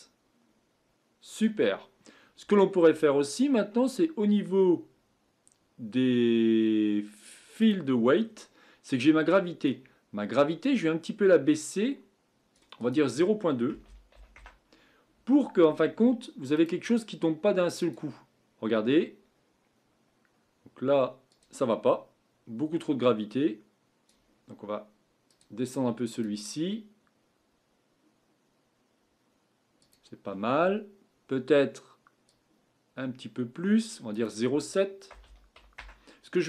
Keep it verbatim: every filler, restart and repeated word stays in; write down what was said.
Super. Ce que l'on pourrait faire aussi maintenant, c'est au niveau des field weight, c'est que j'ai ma gravité. Ma gravité, je vais un petit peu la baisser, on va dire zéro virgule deux, pour que, en fin de compte, vous avez quelque chose qui ne tombe pas d'un seul coup. Regardez. Donc là, ça ne va pas. Beaucoup trop de gravité. Donc on va descendre un peu celui-ci. C'est pas mal. Peut-être un petit peu plus, on va dire zéro virgule sept. Ce que je